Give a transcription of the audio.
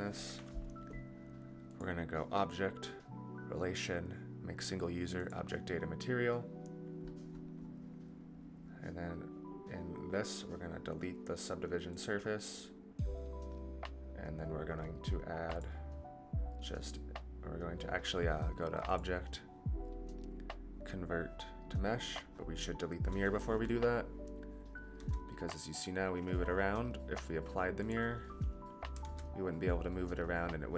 this. We're going to go object, relation, make single user, object data material. And then in this, we're going to delete the subdivision surface. And then we're going to add actually go to object, convert to mesh, but we should delete the mirror before we do that. Because as you see now, we move it around. If we applied the mirror, we wouldn't be able to move it around and it wouldn't